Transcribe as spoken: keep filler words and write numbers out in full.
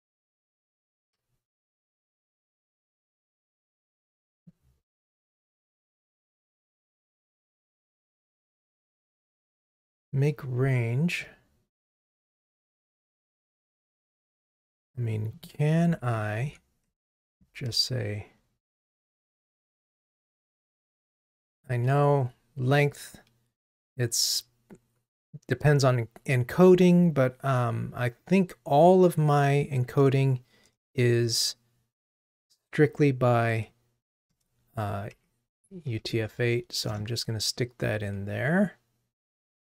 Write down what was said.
Make range. I mean, can I just say, I know length, it's depends on encoding, but um, I think all of my encoding is strictly by uh, U T F eight, so I'm just going to stick that in there.